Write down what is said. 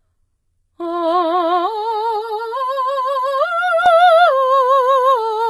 (no speech)